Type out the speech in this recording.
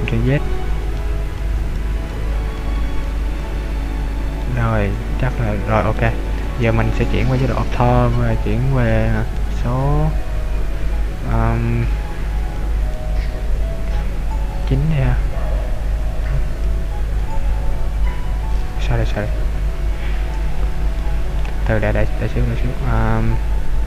cho Z. Rồi chắc là rồi, ok. Giờ mình sẽ chuyển qua chế độ auto và chuyển về số 9 ha. Sorry. Từ để xíu.